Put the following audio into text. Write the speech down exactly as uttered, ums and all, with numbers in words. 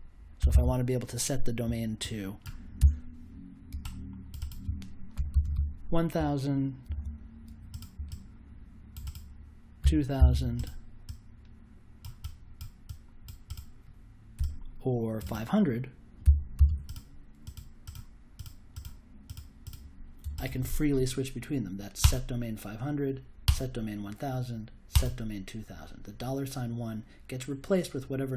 So if I want to be able to set the domain to one thousand, two thousand, or five hundred, I can freely switch between them. That's set domain five hundred, set domain one thousand, set domain two thousand. The dollar sign one gets replaced with whatever